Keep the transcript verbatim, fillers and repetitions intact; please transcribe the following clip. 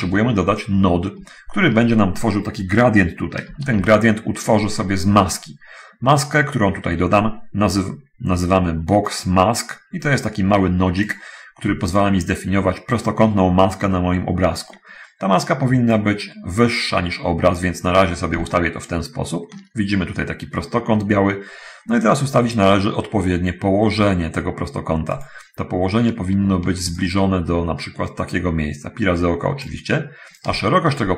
potrzebujemy dodać node, który będzie nam tworzył taki gradient tutaj. Ten gradient utworzy sobie z maski. Maskę, którą tutaj dodam, nazyw nazywamy box mask i to jest taki mały nodzik, który pozwala mi zdefiniować prostokątną maskę na moim obrazku. Ta maska powinna być wyższa niż obraz, więc na razie sobie ustawię to w ten sposób. Widzimy tutaj taki prostokąt biały. No i teraz ustawić należy odpowiednie położenie tego prostokąta. To położenie powinno być zbliżone do na przykład takiego miejsca, pi razy oko oczywiście, a szerokość tego